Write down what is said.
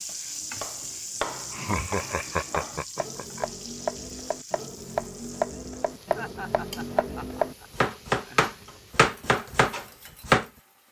(no speech)